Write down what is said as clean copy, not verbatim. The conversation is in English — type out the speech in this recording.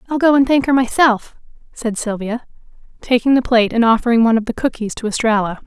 "I'll go and thank her myself," said Sylvia, taking the plate and offering one of the cookies to Estralla.